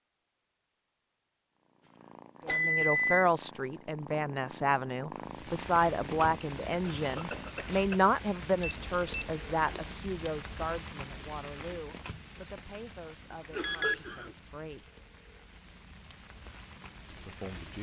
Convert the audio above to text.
Standing at O'Farrell Street and Van Ness Avenue, beside a blackened engine, may not have been as terse as that of Hugo's guardsmen at Waterloo, but the pathos of it must have been as great.